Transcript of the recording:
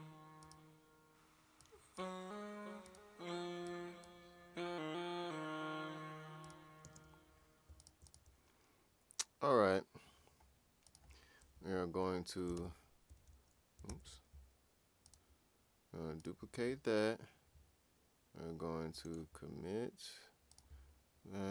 All right, we are going to duplicate that. We're going to commit that.